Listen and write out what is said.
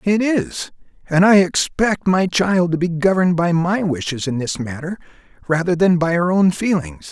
It is, and I expect my child to be governed by my wishes in this matter, rather than by her own feelings.